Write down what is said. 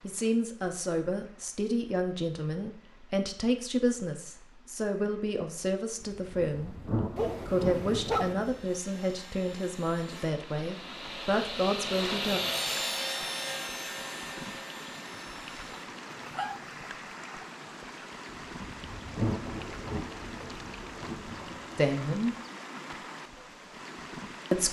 He seems a sober, steady young gentleman and takes to business, so will be of service to the firm. Could have wished another person had turned his mind that way, but God's will be done. Damn him.